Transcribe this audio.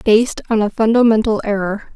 based on a fundamental error.